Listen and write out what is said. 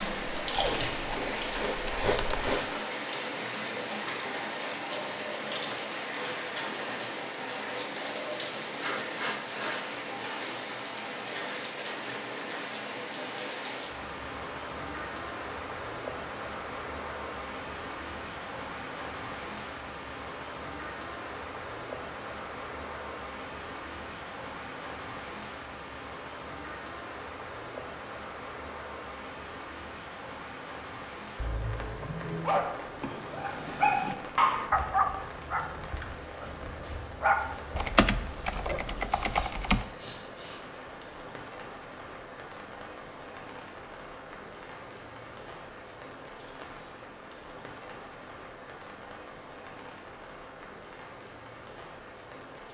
(no speech)